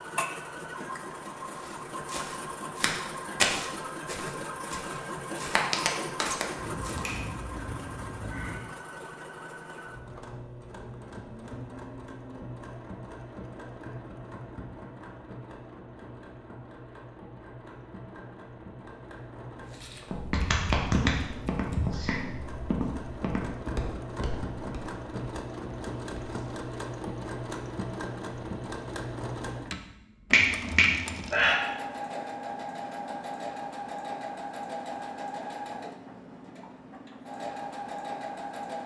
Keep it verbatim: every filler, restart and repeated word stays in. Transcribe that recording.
(no speech)